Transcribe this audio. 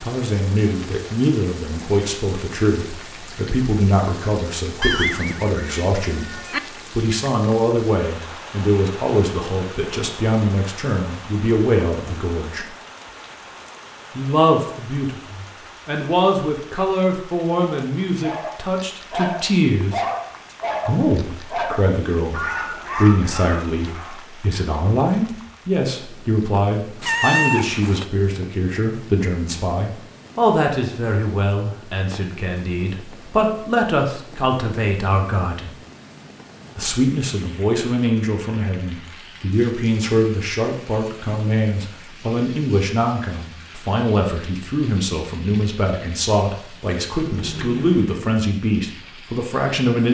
Others admitted that neither of them quite spoke the truth, that people do not recover so quickly from utter exhaustion. But he saw no other way, and there was always the hope that just beyond the next turn would be a way out of the gorge. He loved the beautiful, and was with color, form, and music touched to tears. "Oh," cried the girl, breathing a sigh of relief. "Is it our line?" "Yes," he replied. I knew that she was Bertha Kircher, the German spy. "All that is very well," answered Candide, "but let us cultivate our garden." The sweetness of the voice of an angel from heaven, the Europeans heard the sharp barked commands of an English non-com. Final effort, he threw himself from Numa's back and sought, by his quickness, to elude the frenzied beast for the fraction of an